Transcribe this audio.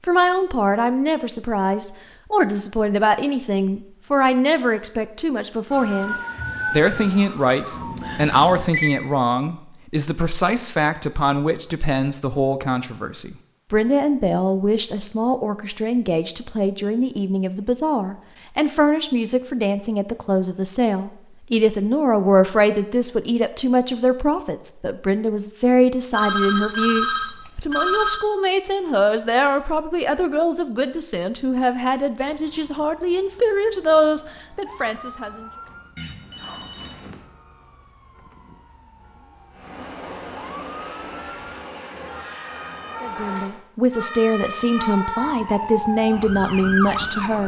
For my own part, I'm never surprised or disappointed about anything, for I never expect too much beforehand. Their thinking it right, and our thinking it wrong, is the precise fact upon which depends the whole controversy. Brenda and Belle wished a small orchestra engaged to play during the evening of the bazaar, and furnish music for dancing at the close of the sale. Edith and Nora were afraid that this would eat up too much of their profits, but Brenda was very decided in her views. But among your schoolmates and hers, there are probably other girls of good descent who have had advantages hardly inferior to those that Frances has enjoyed. Said Brenda, with a stare that seemed to imply that this name did not mean much to her.